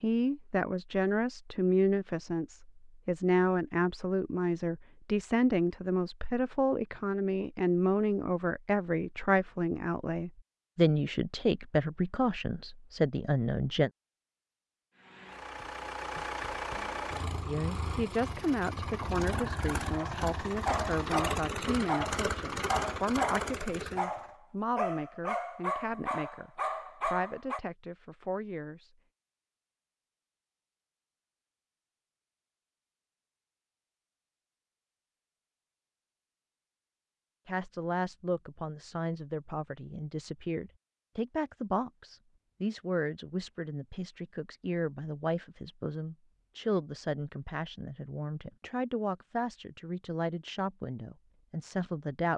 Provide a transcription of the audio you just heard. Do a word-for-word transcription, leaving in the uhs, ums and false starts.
He that was generous to munificence is now an absolute miser, descending to the most pitiful economy and moaning over every trifling outlay. "Then you should take better precautions," said the unknown gently. He had just come out to the corner of the street and was halting at the curb when he saw two men approaching. Former occupation, model maker and cabinet maker. Private detective for four years. Cast a last look upon the signs of their poverty and disappeared. "Take back the box." These words, whispered in the pastry cook's ear by the wife of his bosom, chilled the sudden compassion that had warmed him. He tried to walk faster to reach a lighted shop window, and settled the doubt